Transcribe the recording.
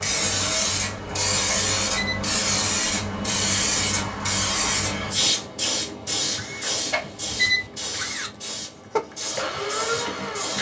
(no speech)